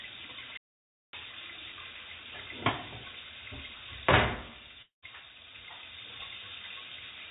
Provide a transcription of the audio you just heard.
(no speech)